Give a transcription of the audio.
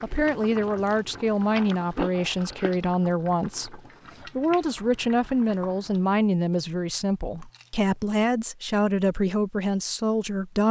Apparently there were large-scale mining operations carried on there once. The world is rich enough in minerals and mining them is very simple." "Cap, lads," shouted a preposterous soldier,